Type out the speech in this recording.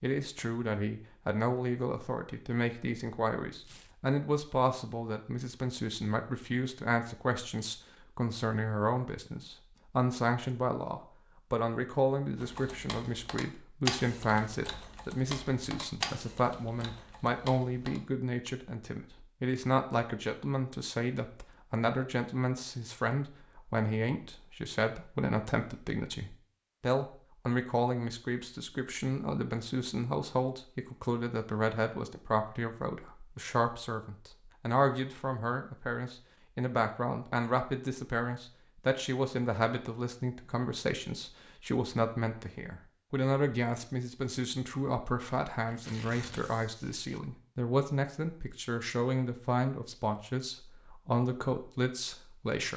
It is true that he had no legal authority to make these inquiries, and it was possible that Mrs. Bensusan might refuse to answer questions concerning her own business, unsanctioned by law, but on recalling the description of Miss Greeb, Lucian fancied that Mrs. Bensusan, as a fat woman, might only be good-natured and timid. It is not like a gentleman to say that another gentleman's his friend when he ain't, she said, with an attempt at dignity. Still, on recalling Miss Greeb's description of the Bensusan household, he concluded that the redhead was the property of Rhoda, the sharp servant, and argued from her appearance in the background and rapid disappearance that she was in the habit of listening to conversations she was not meant to hear. With another gasp, Mrs. Bensusan threw up her fat hands and raised her eyes to the ceiling. There was an excellent picture showing the find of sponges on the coat lids glacier.